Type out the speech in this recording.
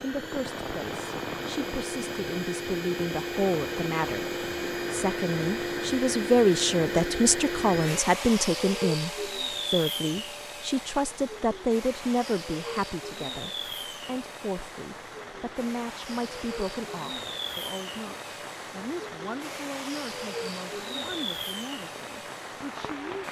In the first place, she persisted in disbelieving the whole of the matter. Secondly, she was very sure that Mr. Collins had been taken in. Thirdly, she trusted that they would never be happy together. And fourthly, that the match might be broken off. The old nurse. And this wonderful old nurse has the most wonderful medicine, which she used